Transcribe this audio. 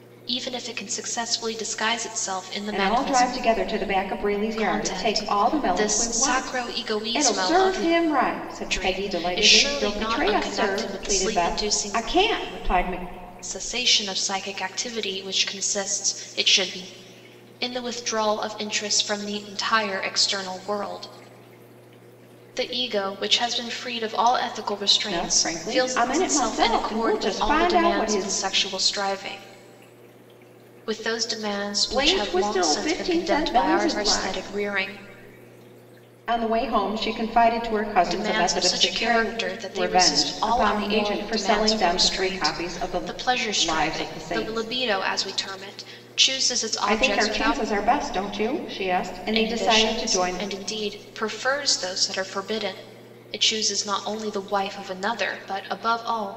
even if it can successfully disguise itself in the manifest. And I'll drive together to the back of Brayley's yard and take all the melons we want. This sacro-egoismo it'll serve him right, said Peggy delightedly. Don't betray us, sir, pleaded Beth. I can't, replied McNeil. Cessation of psychic activity, which consists, it should be, in the withdrawal of interest from the entire external world. The ego, which has been freed of all ethical restraints, feels itself in accord with all the demands of the sexual striving. With those demands which have long since been condemned by our aesthetic rearing. On the way home, she confided to her cousins a method of securing revenge upon the agent for selling them 3 copies of the pleasure striving, the libido, as we term it, chooses its objects. I think our chances are best, don't you? She asked, and they decided to join. And indeed prefers those that are forbidden. It chooses not only the wife of another, but above all,